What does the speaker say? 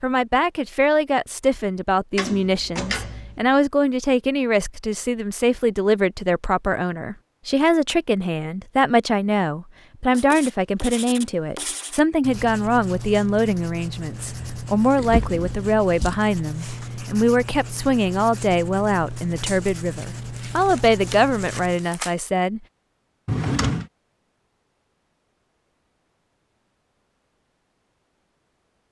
for my back had fairly got stiffened about these munitions, and I was going to take any risk to see them safely delivered to their proper owner. She has a trick in hand, that much I know, but I'm darned if I can put a name to it. Something had gone wrong with the unloading arrangements, or more likely with the railway behind them, and we were kept swinging all day well out in the turbid river. I'll obey the government right enough, I said.